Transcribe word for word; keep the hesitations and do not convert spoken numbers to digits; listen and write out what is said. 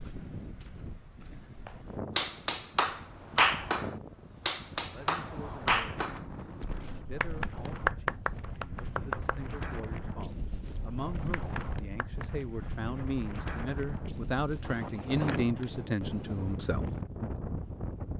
Letting go of the reins. Thither all retreat, and most of the distinguished warriors followed, among whom the anxious Heyward found means to enter without attracting any dangerous attention to himself.